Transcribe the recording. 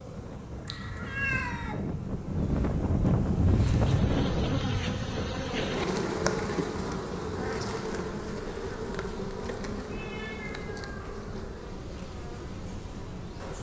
(no speech)